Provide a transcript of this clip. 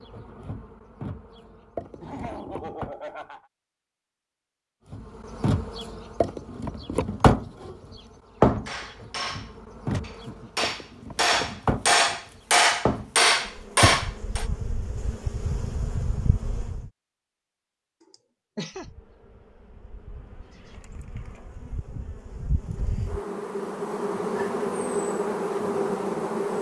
(no speech)